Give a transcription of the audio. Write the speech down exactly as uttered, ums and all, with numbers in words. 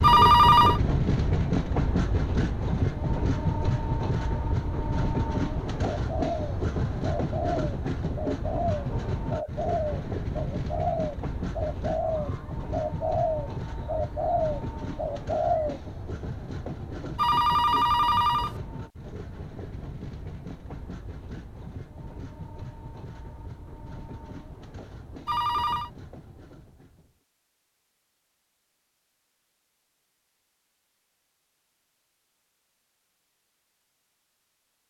(no speech)